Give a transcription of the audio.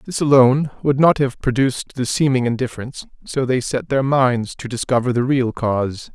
This alone would not have produced the seeming indifference, so they set their minds to discover the real cause.